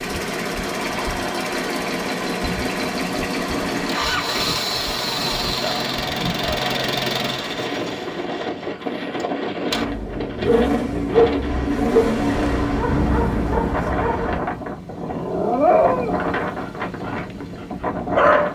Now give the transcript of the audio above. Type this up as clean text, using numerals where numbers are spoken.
(no speech)